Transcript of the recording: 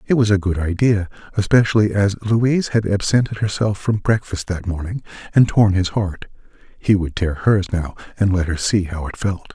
It was a good idea, especially as Louise had absented herself from breakfast that morning and torn his heart. He would tear hers now and let her see how it felt.